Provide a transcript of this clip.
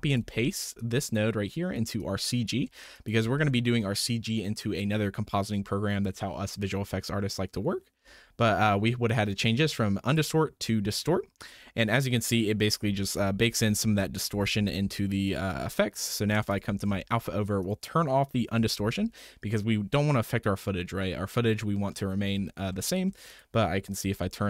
copy and paste this node right here into our CG, because we're going to be doing our CG into another compositing program. That's how us visual effects artists like to work. But we would have had to change this from undistort to distort. And as you can see, it basically just bakes in some of that distortion into the effects. So now if I come to my alpha over, we'll turn off the undistortion because we don't want to affect our footage, right? Our footage, we want to remain the same. But I can see if I turn